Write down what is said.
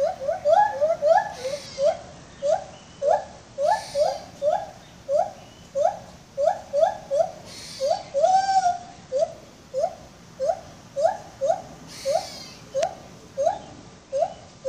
(no speech)